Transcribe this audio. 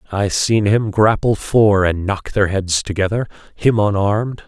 I seen him grapple 4 and knock their heads together, him unarmed,